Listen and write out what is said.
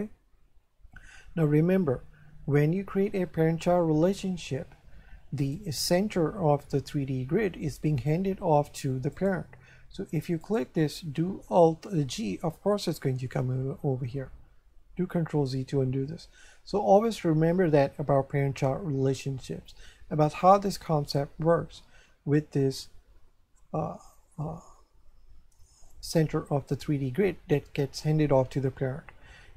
Now remember, when you create a parent-child relationship, the center of the 3D grid is being handed off to the parent. So if you click this, do Alt-G, of course it's going to come over here. Do Control-Z to undo this. So always remember that about parent-child relationships, about how this concept works with this center of the 3D grid that gets handed off to the parent.